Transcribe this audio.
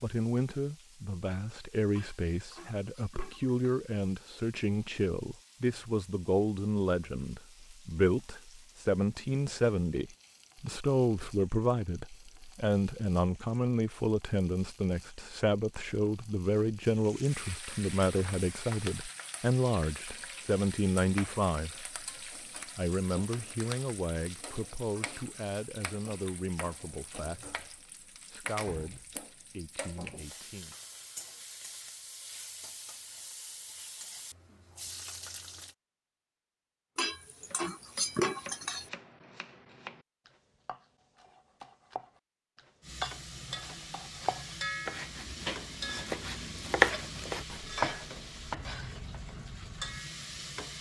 But in winter, the vast, airy space had a peculiar and searching chill. This was the Golden Legend. Built 1770. The stoves were provided, and an uncommonly full attendance the next Sabbath showed the very general interest the matter had excited. Enlarged 1795. I remember hearing a wag propose to add as another remarkable fact, scoured 1818.